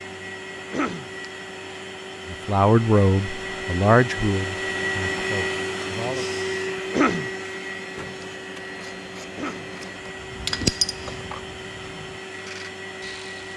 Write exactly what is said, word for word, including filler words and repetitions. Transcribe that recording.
A flowered robe, a large hood, and a cloak. All of